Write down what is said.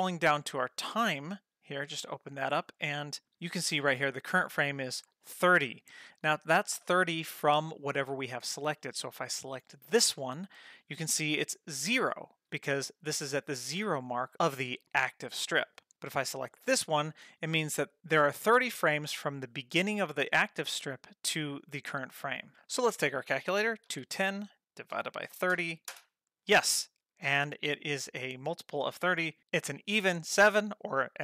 Scrolling down to our time here, just open that up, and you can see right here the current frame is 30. Now that's 30 from whatever we have selected. So if I select this one, you can see it's 0 because this is at the 0 mark of the active strip. But if I select this one, it means that there are 30 frames from the beginning of the active strip to the current frame. So let's take our calculator, 210 divided by 30. Yes, and it is a multiple of 30. It's an even 7, or